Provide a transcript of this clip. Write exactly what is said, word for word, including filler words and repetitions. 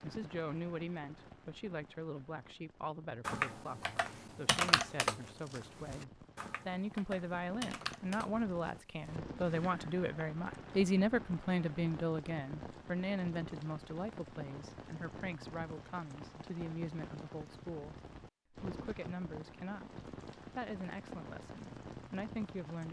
Missus Joe knew what he meant, but she liked her little black sheep all the better for good pluck, so she only said in her soberest way, "Then you can play the violin." And not one of the lads can, though they want to do it very much. Daisy never complained of being dull again, for Nan invented the most delightful plays, and her pranks rivaled Tommy's, to the amusement of the whole school. Who is quick at numbers cannot. That is an excellent lesson, and I think you have learned